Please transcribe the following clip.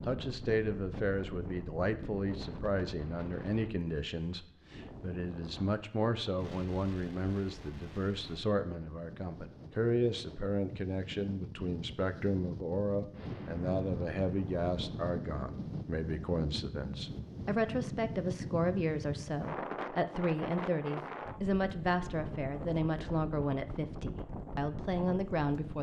Such a state of affairs would be delightfully surprising under any conditions, but it is much more so when one remembers the diverse assortment of our company. Curious apparent connection between spectrum of aura and that of a heavy gas argon. Maybe coincidence. A retrospect of a score of years or so, at 3 and 30, is a much vaster affair than a much longer one at 50. Child playing on the ground before